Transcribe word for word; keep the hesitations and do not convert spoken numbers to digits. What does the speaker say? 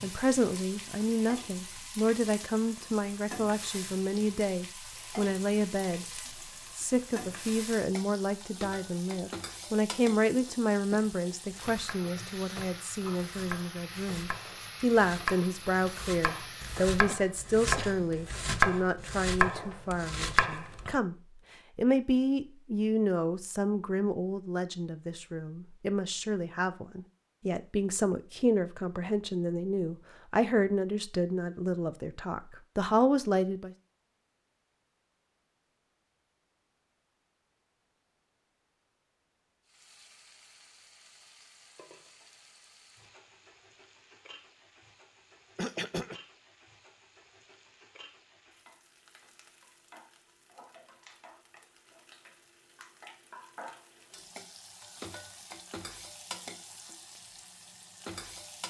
and presently I knew nothing, nor did I come to my recollection for many a day, when I lay abed, sick of a fever and more like to die than live. When I came rightly to my remembrance, they questioned me as to what I had seen and heard in the Red Room. He laughed, and his brow cleared, though he said still sternly, "Do not try me too far, Alicia. Come, it may be you know some grim old legend of this room. It must surely have one." Yet, being somewhat keener of comprehension than they knew, I heard and understood not a little of their talk. The hall was lighted by